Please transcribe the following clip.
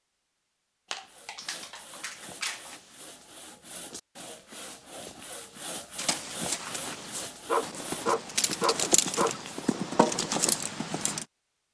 (no speech)